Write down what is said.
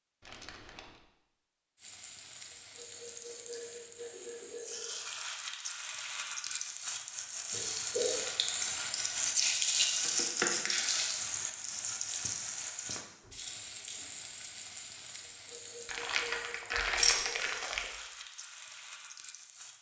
(no speech)